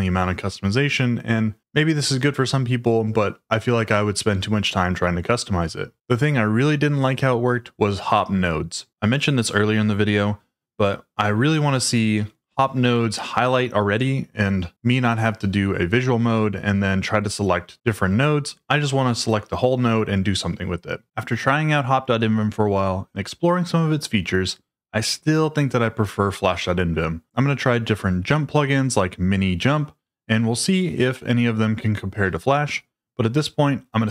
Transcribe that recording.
the amount of customization, and maybe this is good for some people, but I feel like I would spend too much time trying to customize it. The thing I really didn't like how it worked was hop nodes. I mentioned this earlier in the video, but I really want to see hop nodes highlight already and me not have to do a visual mode and then try to select different nodes. I just want to select the whole node and do something with it. After trying out hop.invim for a while and exploring some of its features, I still think that I prefer flash.invim. I'm going to try different jump plugins like mini jump, and we'll see if any of them can compare to Flash. But at this point, I'm going to